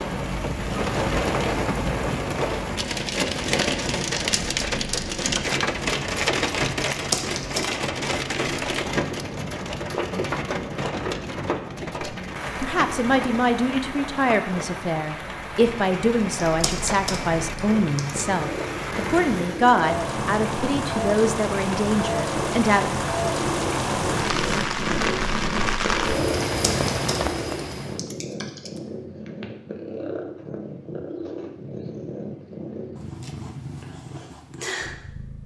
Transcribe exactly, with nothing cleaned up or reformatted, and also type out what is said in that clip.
Perhaps it might be my duty to retire from this affair, if by doing so I should sacrifice only myself. Accordingly, God, out of pity to those that were in danger, and out of